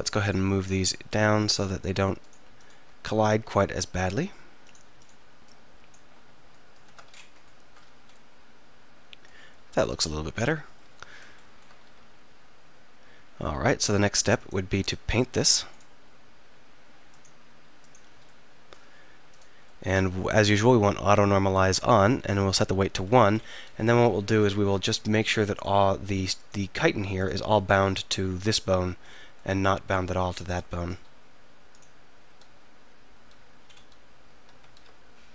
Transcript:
Let's go ahead and move these down so that they don't collide quite as badly. That looks a little bit better. Alright, so the next step would be to paint this. And as usual, we want auto normalize on, and we'll set the weight to 1. And then what we'll do is we will just make sure that all the chitin here is all bound to this bone and not bound at all to that bone.